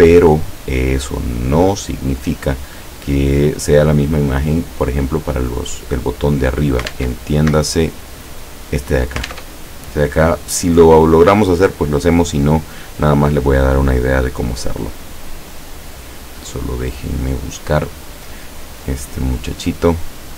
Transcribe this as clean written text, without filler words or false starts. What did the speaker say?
pero eso no significa que sea la misma imagen, por ejemplo, para el botón de arriba. Entiéndase este de acá. Este de acá, si lo logramos hacer, pues lo hacemos. Si no, nada más les voy a dar una idea de cómo hacerlo. Solo déjenme buscar este muchachito.